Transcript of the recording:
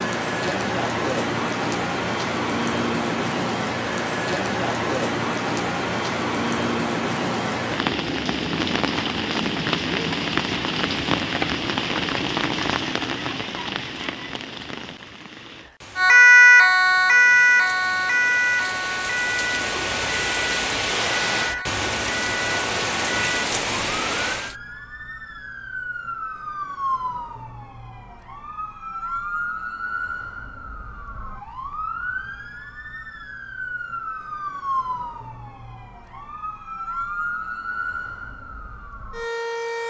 (no speech)